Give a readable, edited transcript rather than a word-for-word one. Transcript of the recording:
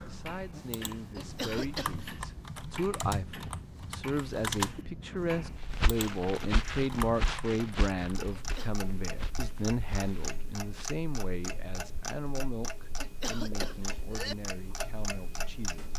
Besides naming this berry trees, Tour Eiffel serves as a picturesque label and trademark for a brand of camembert. It is then handled in the same way as animal milk in making ordinary cow milk cheeses.